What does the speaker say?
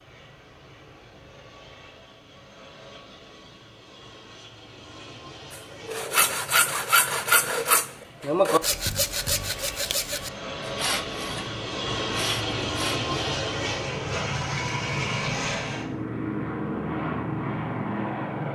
(no speech)